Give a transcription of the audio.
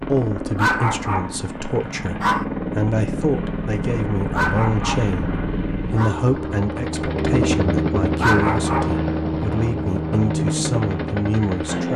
all to be instruments of torture, and I thought they gave me a long chain, in the hope and expectation that my curiosity would lead me into some of the numerous traps